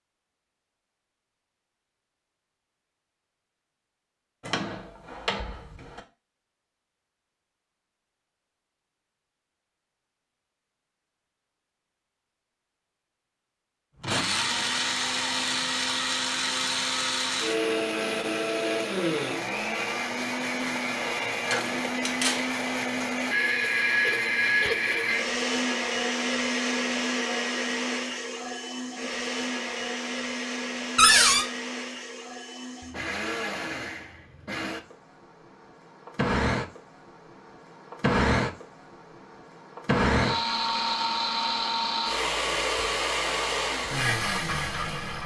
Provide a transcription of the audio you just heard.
(no speech)